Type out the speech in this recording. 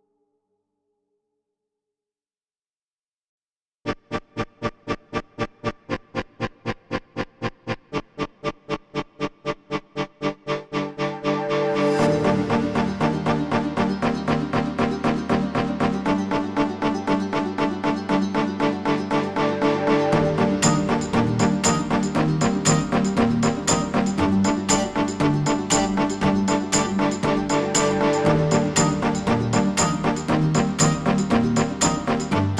(no speech)